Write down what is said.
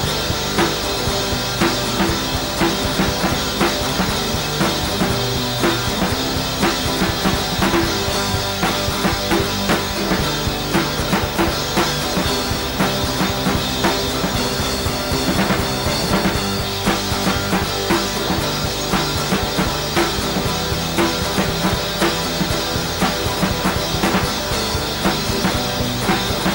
(no speech)